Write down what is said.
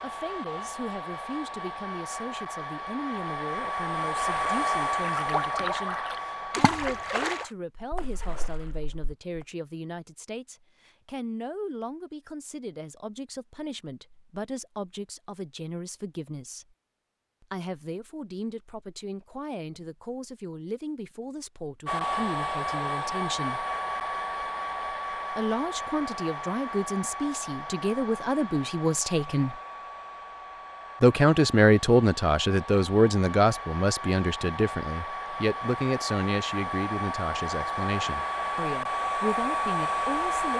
Offenders who have refused to become the associates of the enemy in the war upon the most seducing terms of invitation, and who have aided to repel his hostile invasion of the territory of the United States, can no longer be considered as objects of punishment, but as objects of a generous forgiveness. I have therefore deemed it proper to inquire into the cause of your living before this port without communicating your intention. A large quantity of dry goods and specie, together with other booty, was taken. Though Countess Mary told Natasha that those words in the Gospel must be understood differently, yet looking at Sonia, she agreed with Natasha's explanation. Without being at all